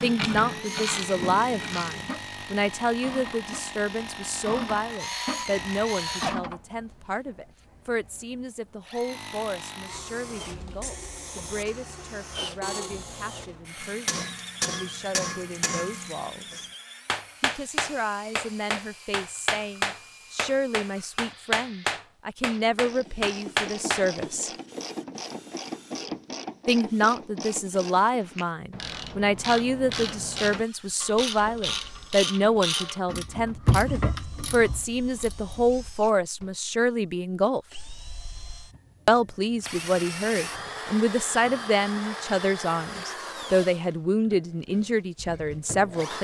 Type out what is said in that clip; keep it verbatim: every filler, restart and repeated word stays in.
Think not that this is a lie of mine, when I tell you that the disturbance was so violent that no one could tell the tenth part of it, for it seemed as if the whole forest must surely be engulfed. The bravest Turk would rather be a captive in Persia than be shut up within those walls. He kisses her eyes and then her face, saying, "Surely, my sweet friend, I can never repay you for this service. Think not that this is a lie of mine, when I tell you that the disturbance was so violent that no one could tell the tenth part of it, for it seemed as if the whole forest must surely be engulfed." Well pleased with what he heard, and with the sight of them in each other's arms, though they had wounded and injured each other in several places,